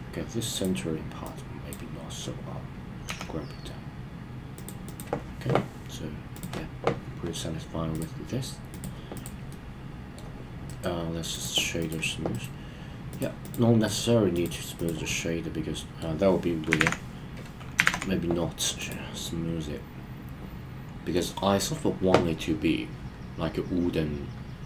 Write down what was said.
Okay, this centering part maybe not, so I'll scrap it down. Okay, so yeah, pretty satisfied with this. Let's just shader smooth. Yeah, not necessarily need to smooth the shader because that would be weird. Maybe not smooth it because I sort of want it to be like a wooden